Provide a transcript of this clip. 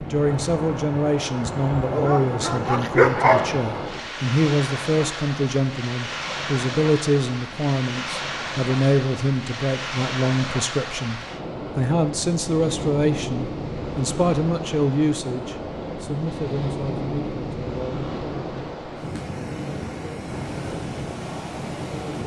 During several generations, none but warriors had been called to the church, and he was the first country gentleman whose abilities and requirements had enabled him to break that long prescription. They had, since the Restoration, in spite of much ill usage, submitted themselves immediately to the Roman.